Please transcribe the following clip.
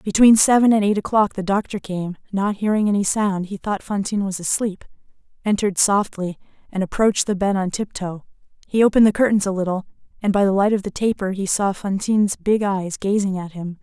Between 7 and 8 o'clock the doctor came. Not hearing any sound, he thought Fantine was asleep, entered softly, and approached the bed on tiptoe. He opened the curtains a little, and by the light of the taper he saw Fantine's big eyes gazing at him.